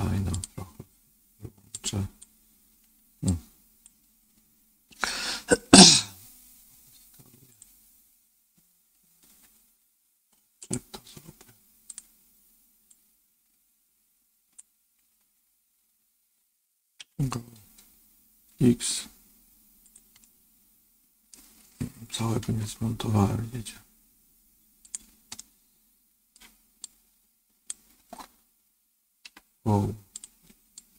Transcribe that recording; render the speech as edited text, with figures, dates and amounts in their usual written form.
Fajną trochę. Kurczę. Jak to zrobię? Go. X. Całego nie zmontowałem, wiecie. Wow.